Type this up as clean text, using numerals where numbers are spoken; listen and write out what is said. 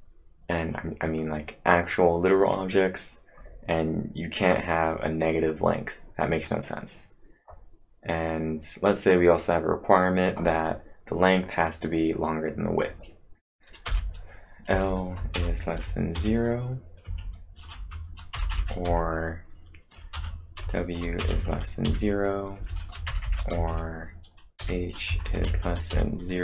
and I mean like actual literal objects, and you can't have a negative length. That makes no sense. And let's say we also have a requirement that the length has to be longer than the width. L is less than 0, or W is less than 0, or H is less than 0.